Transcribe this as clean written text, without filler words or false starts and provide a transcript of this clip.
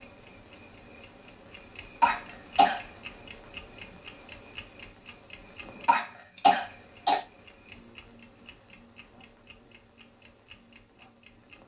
(no speech)